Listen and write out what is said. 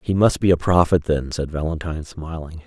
"He must be a prophet then," said Valentine, smiling.